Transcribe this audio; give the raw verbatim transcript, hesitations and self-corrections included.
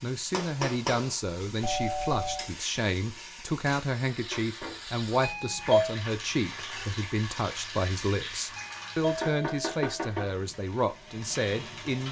No sooner had he done so than she flushed with shame, took out her handkerchief and wiped the spot on her cheek that had been touched by his lips. Bill turned his face to her as they rocked and said, in